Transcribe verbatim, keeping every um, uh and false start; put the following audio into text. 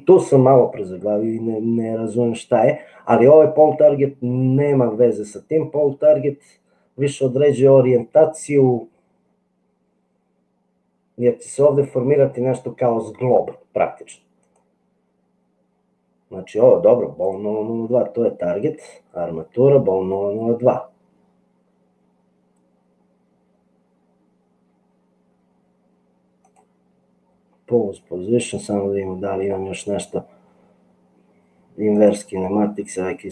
Tu sam malo prezaglavio i ne, ne razumem šta je, ali ovaj pole target nema veze sa tim. Pole target više određuje orijentaciju, jer će se ovde formirati nešto kao zglob, praktično. Znači ovo, dobro, bol nula nula dva, to je target, armatura, bol nula nula dva. Pose position, samo da imamo da li imam još nešto inverse kinematics,